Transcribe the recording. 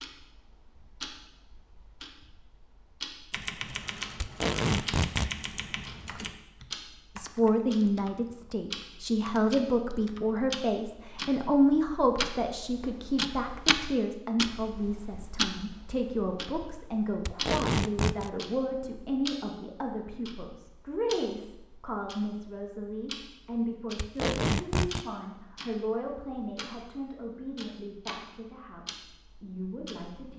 For the United States. She held a book before her face and only hoped that she could keep back the tears until recess time. Take your books and go quietly without a word to any of the other pupils. Grace, called Miss Rosalie, and before Sylvia could respond, her loyal playmate had turned obediently back to the house. You would like to